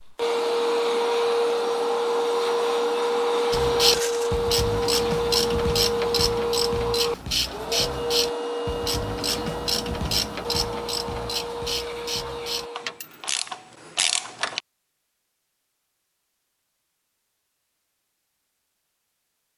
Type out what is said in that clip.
(no speech)